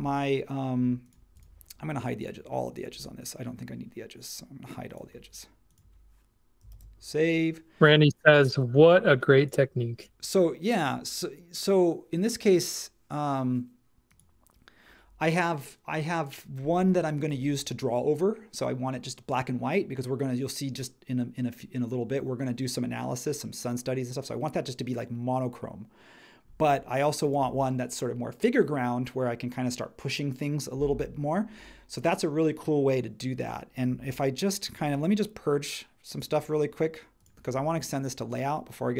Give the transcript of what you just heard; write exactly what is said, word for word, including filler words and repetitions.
my, um, I'm going to hide the edges, all of the edges on this. I don't think I need the edges, so I'm going to hide all the edges. Save. Randy says, what a great technique. So yeah, so, so in this case, um, I have, I have one that I'm going to use to draw over. So I want it just black and white because we're going to, you'll see just in a, in a, in a little bit, we're going to do some analysis, some sun studies and stuff. So I want that just to be like monochrome. But I also want one that's sort of more figure ground where I can kind of start pushing things a little bit more. So that's a really cool way to do that. And if I just kind of, let me just purge some stuff really quick because I want to send this to layout before I get